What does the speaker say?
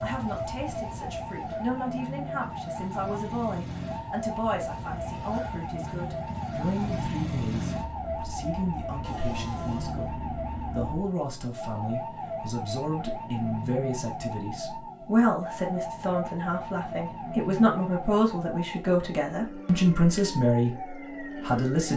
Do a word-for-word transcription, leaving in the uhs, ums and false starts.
I have not tasted such fruit, no, not even in Hampshire, since I was a boy. And to boys, I fancy, all fruit is good. Joining the three boys, succeeding the occupation of Moscow, the whole Rostov family was absorbed in various activities. Well, said Mister Thornton, half laughing, it was not my proposal that we should go together. Princess Mary had elicited